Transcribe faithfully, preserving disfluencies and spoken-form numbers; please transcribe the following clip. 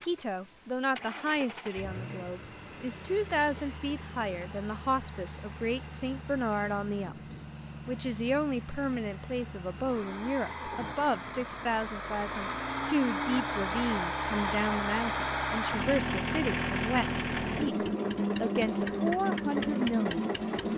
Quito, though not the highest city on the globe, is two thousand feet higher than the hospice of Great Saint Bernard on the Alps, which is the only permanent place of abode in Europe above six thousand five hundred. Two deep ravines come down the mountain and traverse the city from west to east against four hundred millions.